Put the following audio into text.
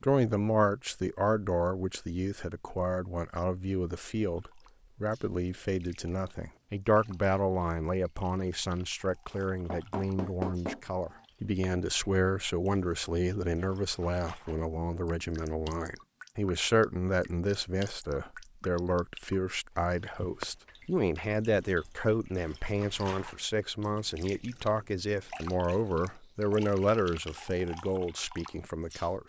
During the march, the ardor which the youth had acquired when out of view of the field rapidly faded to nothing. A dark battle line lay upon a sun-struck clearing that gleamed orange color. He began to swear so wondrously that a nervous laugh went along the regimental line. He was certain that in this vista there lurked fierce-eyed hosts. "You ain't had that there coat and them pants on for 6 months, and yet you talk as if..." And moreover, there were no letters of faded gold speaking from the colors.